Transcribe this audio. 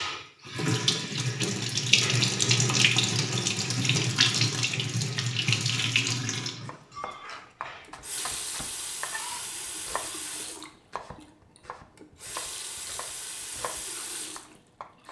(no speech)